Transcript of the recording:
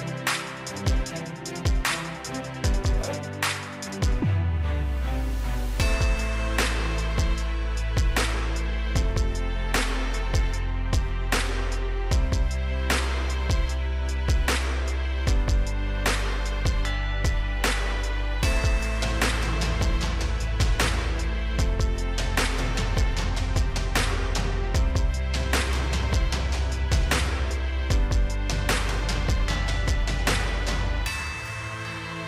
(no speech)